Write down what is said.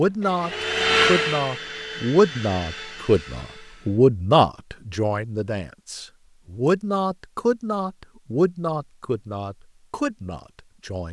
would not, could not, would not, could not, would not join the dance. Would not, could not, would not, could not join